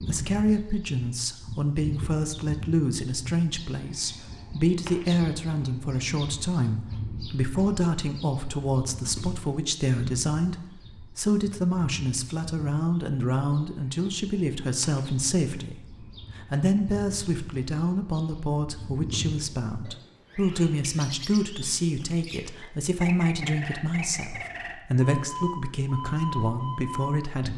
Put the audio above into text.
As carrier pigeons, on being first let loose in a strange place, beat the air at random for a short time, before darting off towards the spot for which they are designed, so did the Marchioness flutter round and round until she believed herself in safety, and then bear swiftly down upon the port for which she was bound. "It will do me as much good to see you take it as if I might drink it myself," and the vexed look became a kind one before it had